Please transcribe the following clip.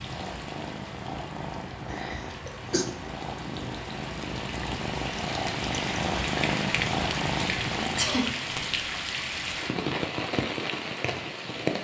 (no speech)